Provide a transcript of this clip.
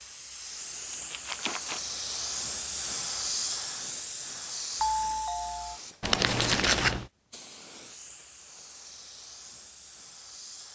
(no speech)